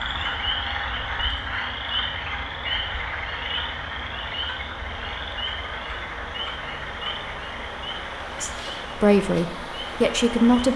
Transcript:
Bravery, yet she could not have